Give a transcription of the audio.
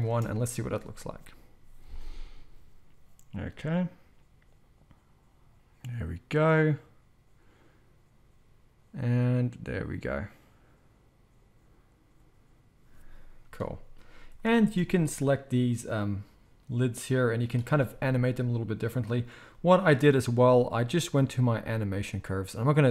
one, and let's see what that looks like. Okay, there we go, and there we go. Cool. And you can select these lids here, and you can kind of animate them a little bit differently. What I did as well, I just went to my animation curves. I'm not going